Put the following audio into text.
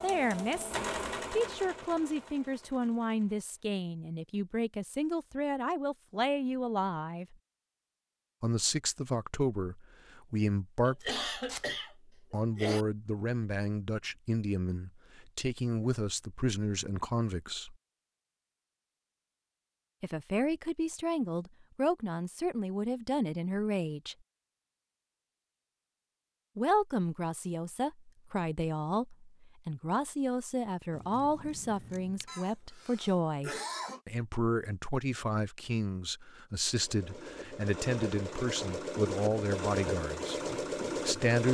There, miss. Teach your clumsy fingers to unwind this skein, and if you break a single thread, I will flay you alive. On the 6th of October, we embarked on board the Rembang Dutch Indiaman, taking with us the prisoners and convicts. If a fairy could be strangled, Grognon certainly would have done it in her rage. "Welcome, Graciosa," cried they all, and Graciosa, after all her sufferings, wept for joy. The emperor and 25 kings assisted and attended in person with all their bodyguards. Standards